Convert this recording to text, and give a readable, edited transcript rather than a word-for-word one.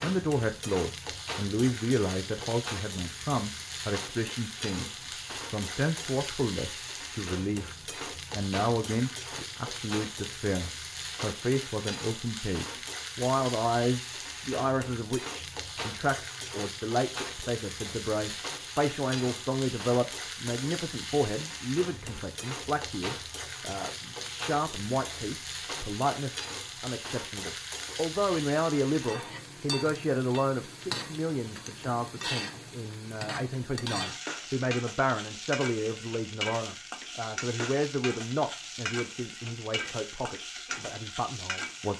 When the door had closed and Louise realized that Halsey had not come, her expression changed from tense watchfulness to relief, and now again to absolute despair. Her face was an open page. Wild eyes, the irises of which contract or dilate with pleasure, said Debray. Facial angle strongly developed, magnificent forehead, livid complexion, black beard, sharp and white teeth, politeness unexceptionable. Although in reality a liberal, he negotiated a loan of $6 million for Charles X in 1829, who made him a baron and chevalier of the Legion of Honour, so that he wears the ribbon not, as you would think, in his waistcoat pocket, but at his buttonhole. Was